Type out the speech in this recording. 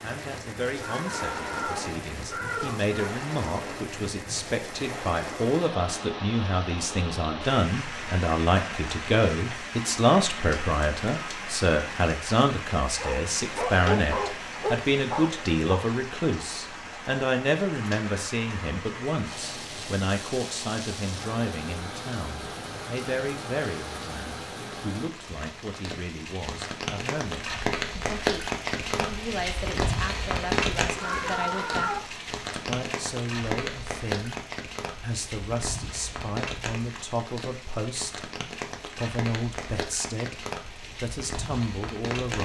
And at the very onset of the proceedings, he made a remark which was expected by all of us that knew how these things are done and are likely to go. Its last proprietor, Sir Alexander Carstairs, 6th Baronet, had been a good deal of a recluse, and I never remember seeing him but once, when I caught sight of him driving in the town, a very, very old man, who looked like what he really was, a hermit. I realized that it was after I left you last month that I went back. Quite so low a thing as the rusty spike on the top of a post of an old bedstead that has tumbled all around.